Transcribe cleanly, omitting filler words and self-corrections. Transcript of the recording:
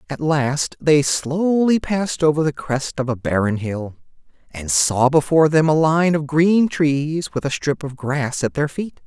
At last they slowly passed over the crest of a barren hill, and saw before them a line of green trees with a strip of grass at their feet.